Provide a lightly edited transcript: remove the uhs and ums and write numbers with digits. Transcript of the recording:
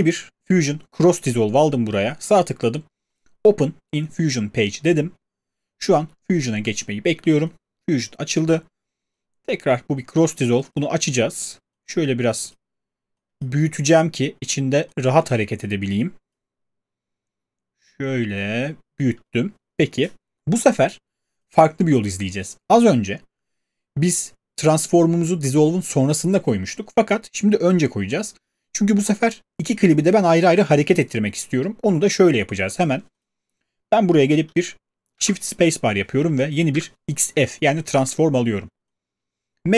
bir Fusion Cross Dissolve aldım buraya. Sağ tıkladım. Open in Fusion Page dedim. Şu an Fusion'a geçmeyi bekliyorum. Fusion açıldı. Tekrar bu bir Cross Dissolve. Bunu açacağız. Şöyle biraz büyüteceğim ki içinde rahat hareket edebileyim. Şöyle büyüttüm. Peki bu sefer farklı bir yol izleyeceğiz. Az önce biz transformumuzu Dissolve'un sonrasında koymuştuk. Fakat şimdi önce koyacağız. Çünkü bu sefer iki klibi de ben ayrı ayrı hareket ettirmek istiyorum. Onu da şöyle yapacağız hemen. Ben buraya gelip bir Shift Spacebar yapıyorum ve yeni bir XF yani transform alıyorum.